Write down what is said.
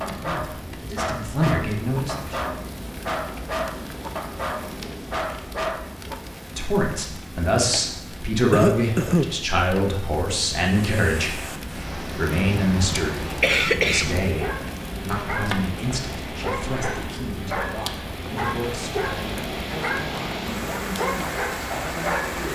Distant thunder gave notice. Torrents, and thus Peter Rugg, his child, horse, and carriage remain a mystery. This day, not pausing an instant, she thrust the key into the lock, and the bolt